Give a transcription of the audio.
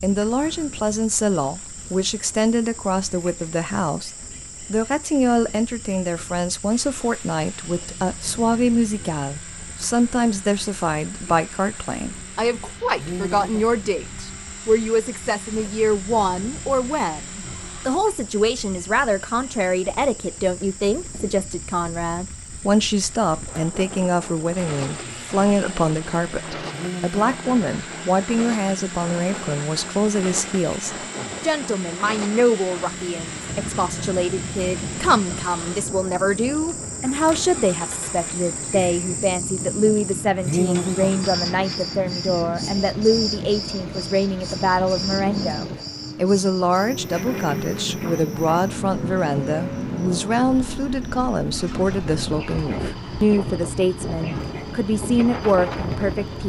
In the large and pleasant salon, which extended across the width of the house, the Ratignolles entertained their friends once a fortnight with a soirée musicale, sometimes diversified by card playing. I have quite forgotten your date. Were you a success in the year 1 or when? The whole situation is rather contrary to etiquette, don't you think? Suggested Conrad. Once she stopped and, taking off her wedding ring, flung it upon the carpet. A black woman, wiping her hands upon her apron, was close at his heels. Gentlemen, my noble ruffians, expostulated Kid. Come, this will never do. And how should they have suspected it, they who fancied that Louis XVII reigned on the night of Thermidor, and that Louis XVIII was reigning at the Battle of Marengo? It was a large double cottage with a broad front veranda, whose round fluted columns supported the sloping roof. New for the statesman, could be seen at work in perfect peace.